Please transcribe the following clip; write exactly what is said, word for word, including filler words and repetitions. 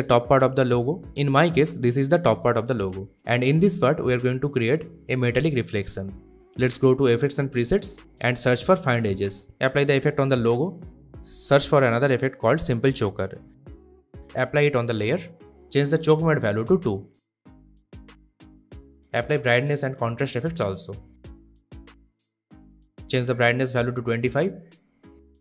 top part of the logo. In my case, this is the top part of the logo. And in this part, we are going to create a metallic reflection. Let's go to Effects and Presets and search for Find Edges. Apply the effect on the logo. Search for another effect called Simple Choker. Apply it on the layer. Change the choke mode value to two. Apply brightness and contrast effects also. Change the brightness value to twenty-five.